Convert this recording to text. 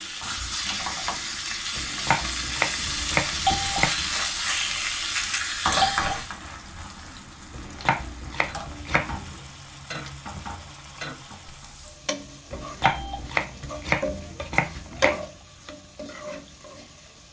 (no speech)